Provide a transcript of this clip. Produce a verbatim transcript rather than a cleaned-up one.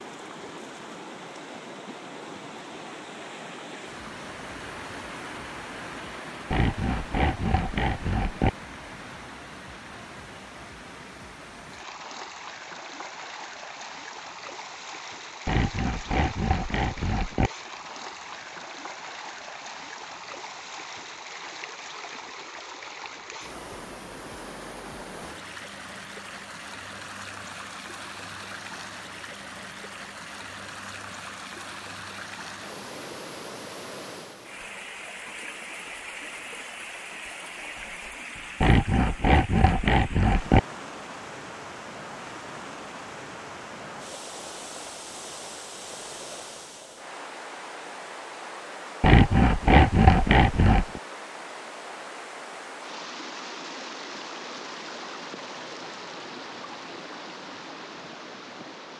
(no speech)